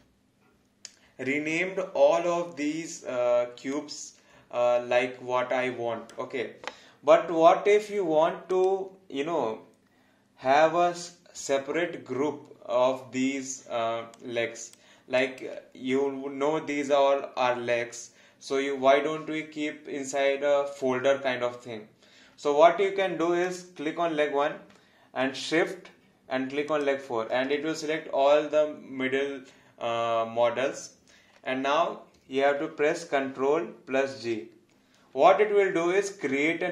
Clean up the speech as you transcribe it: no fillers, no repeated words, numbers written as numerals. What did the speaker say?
renamed all of these cubes like what I want. Okay, but what if you want to, have a separate group of these legs? Like, these are all our legs, so why don't we keep inside a folder kind of thing? So what you can do is click on leg 1 and shift and click on leg 4, and it will select all the middle models. And now you have to press Ctrl+G. What it will do is create a